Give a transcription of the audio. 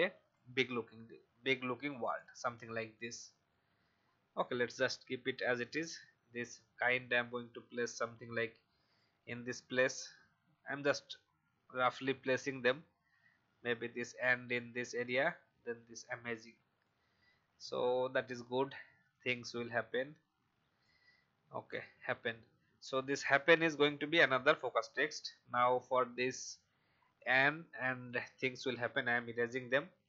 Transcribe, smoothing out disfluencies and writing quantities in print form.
a big looking world, something like this. Okay, let's just keep it as it is. This kind I'm going to place something like in this place. I'm just roughly placing them, maybe this end in this area, then this amazing. So that is good, things will happen. Okay, happen. So this happen is going to be another focus text. Now for this and things will happen, I am erasing them.